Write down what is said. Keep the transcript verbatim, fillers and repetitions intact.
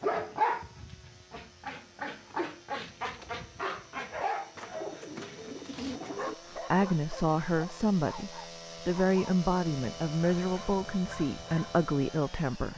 Agnes saw her somebody, the very embodiment of miserable conceit and ugly ill-temper.